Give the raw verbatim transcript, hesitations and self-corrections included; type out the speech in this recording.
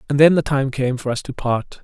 And then the time came for us to part.